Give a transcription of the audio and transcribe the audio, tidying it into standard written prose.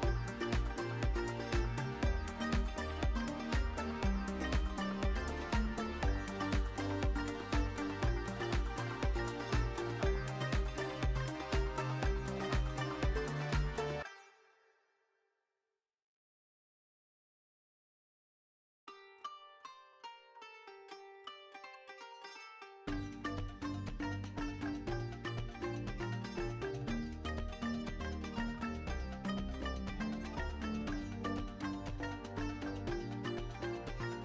(no speech)